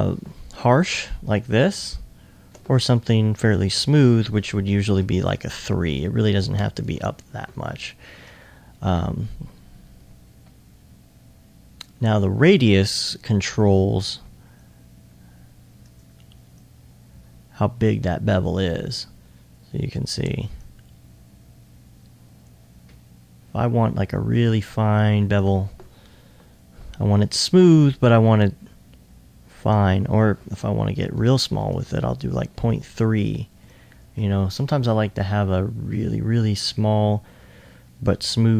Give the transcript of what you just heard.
harsh like this, or something fairly smooth, which would usually be like a 3. It really doesn't have to be up that much. Now the radius controls how big that bevel is. So you can see, if I want like a really fine bevel, I want it smooth, but I want it fine. Or if I want to get real small with it, I'll do like 0.3. You know, sometimes I like to have a really, really small but smooth